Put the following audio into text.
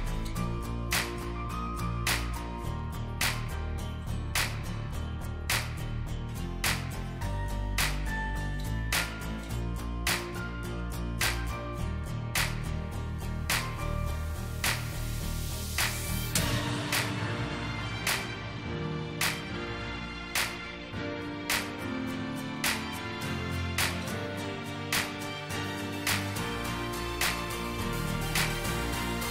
(no speech)